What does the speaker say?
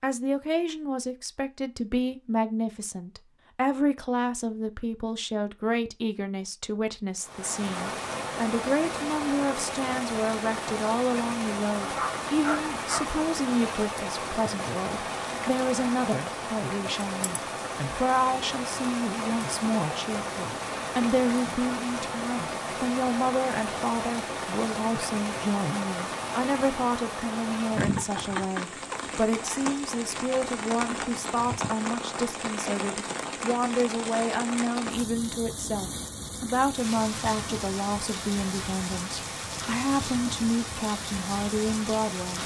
as the occasion was expected to be magnificent. Every class of the people showed great eagerness to witness the scene, and a great number of stands were erected all along the road. Even supposing you quit this pleasant world, there is another that we shall meet, and where I shall see you once more cheerfully, and there will be a time when your mother and father will also join you. I never thought of coming here in such a way, but it seems the spirit of one whose thoughts are much disconcerted wanders away unknown even to itself. About a month after the loss of the Independence, I happened to meet Captain Hardy in Broadway.